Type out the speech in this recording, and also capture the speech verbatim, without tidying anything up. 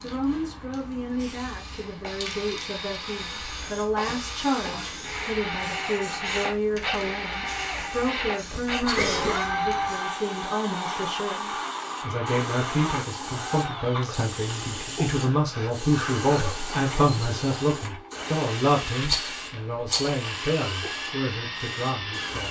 The Romans drove the enemy back to the very gates of their camp, but a last charge, headed by the fierce warrior Caled, broke their firm array when victory seemed almost assured. As I gained my feet, I was confronted by his hand-rain beating into the muzzle of whose revolver I found myself looking. Thor loved him, and was slaying fairly, worth it to grant, he thought.